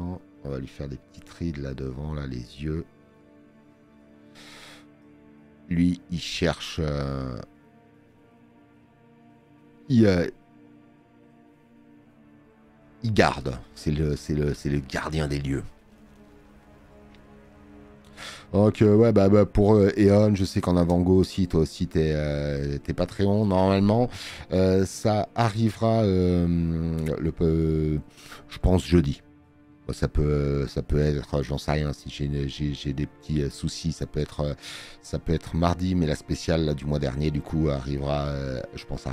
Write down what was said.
On va lui faire des petites rides là devant, là, les yeux. Lui, il cherche... Il garde. C'est le gardien des lieux. Donc, ouais, bah pour Eon, je sais qu'en avant-go aussi, toi aussi, t'es Patreon. Normalement, ça arrivera, je pense, jeudi. Ça peut être, j'en sais rien, si j'ai des petits soucis, ça peut être mardi, mais la spéciale là, du mois dernier, du coup, arrivera, je pense,